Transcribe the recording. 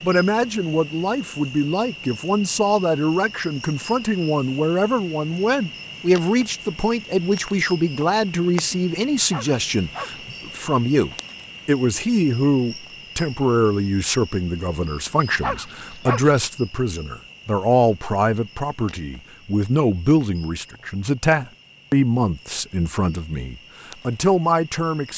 But imagine what life would be like if one saw that erection confronting one wherever one went. We have reached the point at which we shall be glad to receive any suggestion from you. It was he who, temporarily usurping the governor's functions, addressed the prisoner. They're all private property, with no building restrictions attached. 3 months in front of me, until my term expires.